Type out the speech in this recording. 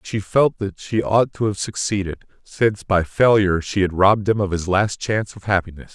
She felt that she ought to have succeeded, since by failure she had robbed him of his last chance of happiness.